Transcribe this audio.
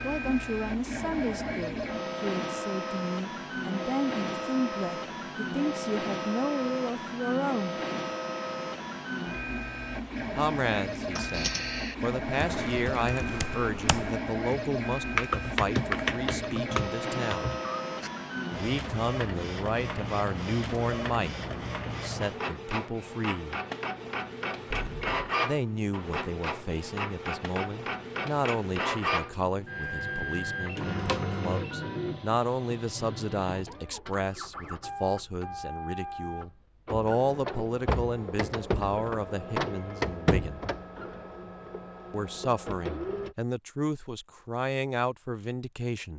Why don't you run a Sunday school? He would say to me, and then in the same breath, he thinks you have no will of your own. Comrades, he said, for the past year I have been urging that the local must make a fight for free speech in this town. We come in the right of our newborn might to set the people free. They knew what they were facing at this moment. Not only Chief McCulloch with his policemen and gun clubs, not only the subsidized Express with its falsehoods and ridicule, but all the political and business power of the Hickmans and Wiggin were suffering, and the truth was crying out for vindication.